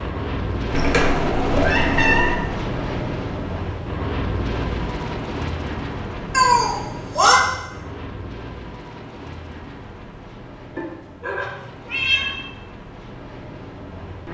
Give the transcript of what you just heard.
(no speech)